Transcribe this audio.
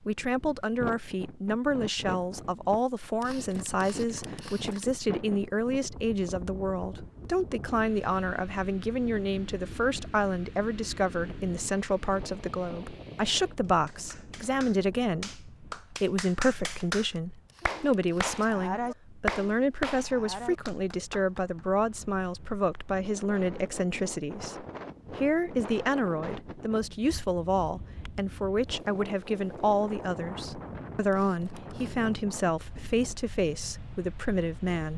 We trampled under our feet numberless shells of all the forms and sizes which existed in the earliest ages of the world. Don't decline the honor of having given your name to the first island ever discovered in the central parts of the globe. I shook the box, examined it again. It was in perfect condition. Nobody was smiling, but the learned professor was frequently disturbed by the broad smiles provoked by his learned eccentricities. Here is the aneroid, the most useful of all, and for which I would have given all the others. Further on, he found himself face to face with a primitive man.